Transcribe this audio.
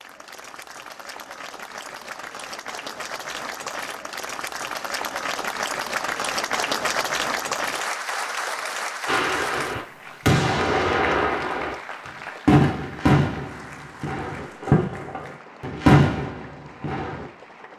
(no speech)